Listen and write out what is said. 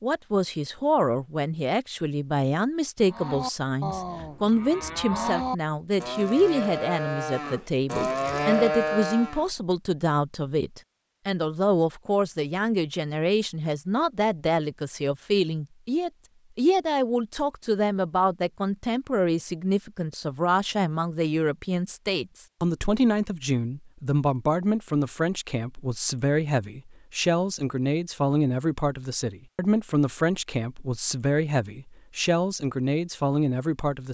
What was his horror when he actually, by unmistakable signs, convinced himself now that he really had enemies at the table, and that it was impossible to doubt of it. And although, of course, the younger generation has not that delicacy of feeling, yet I will talk to them about the contemporary significance of Russia among the European states. On the 29th of June, the bombardment from the French camp was very heavy, shells and grenades falling in every part of the city.